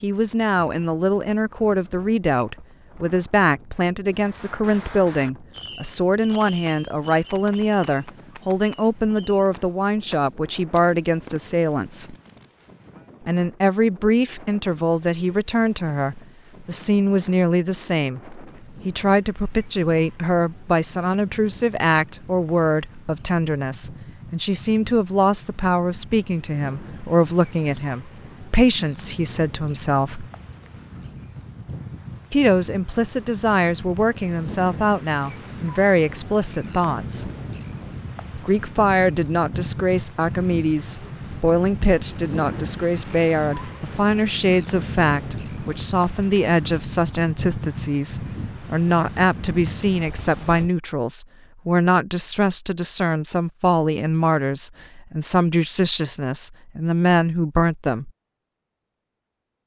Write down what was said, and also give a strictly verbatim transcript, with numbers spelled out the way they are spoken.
He was now in the little inner court of the redoubt, with his back planted against the Corinthe building, a sword in one hand, a rifle in the other, holding open the door of the wine shop which he barred against assailants. And in every brief interval that he returned to her, the scene was nearly the same. He tried to propitiate her by some unobtrusive act or word of tenderness, and she seemed to have lost the power of speaking to him or of looking at him. Patience, he said to himself. Tito's implicit desires were working themselves out now in very explicit thoughts. Greek fire did not disgrace Archimedes, boiling pitch did not disgrace Bayard. The finer shades of fact, which soften the edge of such antitheses, are not apt to be seen except by neutrals, who are not distressed to discern some folly in martyrs and some judiciousness in the men who burnt them.